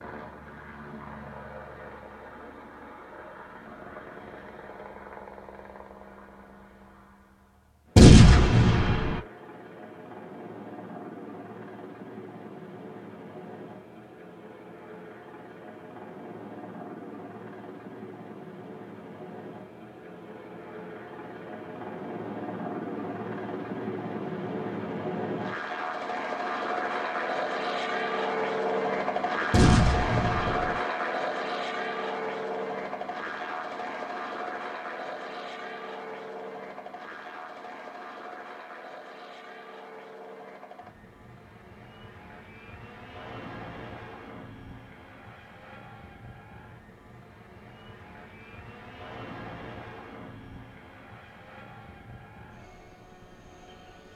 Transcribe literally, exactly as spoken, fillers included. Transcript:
(no speech)